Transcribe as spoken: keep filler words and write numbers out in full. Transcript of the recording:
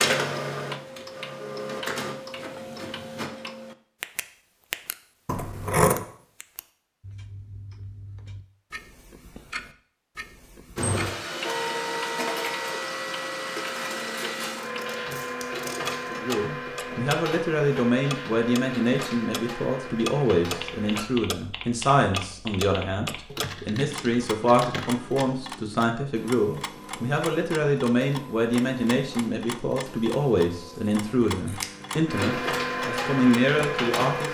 We have a literary domain where the imagination may be thought to be always an intruder. In science, on the other hand, in history so far as it conforms to scientific rule, we have a literary domain where the imagination may be thought to be always an intruder. Internet is coming nearer to the artist